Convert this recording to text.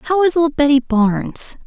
How is old Betty Barnes?